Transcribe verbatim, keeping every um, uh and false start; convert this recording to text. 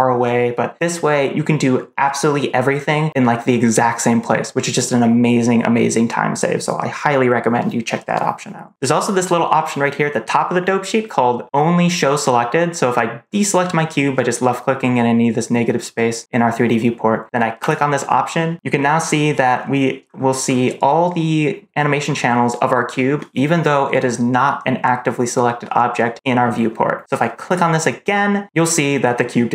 away. But this way you can do absolutely everything in like the exact same place, which is just an amazing, amazing time save. So I highly recommend you check that option out. There's also this little option right here at the top of the dope sheet called only show selected. So if I deselect my cube by just left clicking in any of this negative space in our three D viewport, then I click on this option, you can now see that we will see all the animation channels of our cube, even though it is not an actively selected object in our viewport. So if I click on this again, you'll see that the cube